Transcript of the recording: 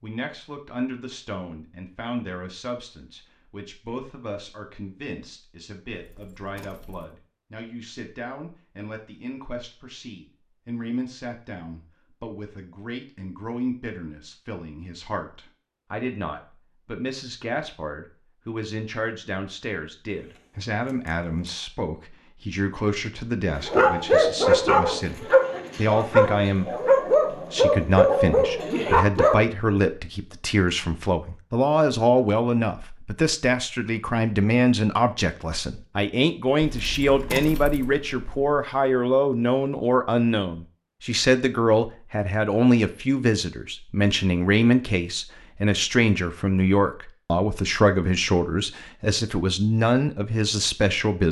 We next looked under the stone and found there a substance which both of us are convinced is a bit of dried up blood. Now you sit down and let the inquest proceed. And Raymond sat down, but with a great and growing bitterness filling his heart. I did not, but Mrs. Gaspard, who was in charge downstairs, did. As Adam Adams spoke, he drew closer to the desk at which his assistant was sitting. They all think I am... She could not finish. I had to bite her lip to keep the tears from flowing. The law is all well enough, but this dastardly crime demands an object lesson. I ain't going to shield anybody rich or poor, high or low, known or unknown. She said the girl had had only a few visitors, mentioning Raymond Case and a stranger from New York. With a shrug of his shoulders, as if it was none of his especial business.